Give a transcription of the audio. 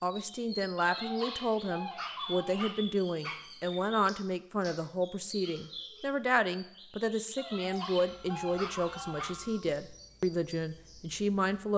Augustine then laughingly told him what they had been doing, and went on to make fun of the whole proceeding, never doubting but that the sick man would enjoy the joke as much as he did. Religion, and she mindful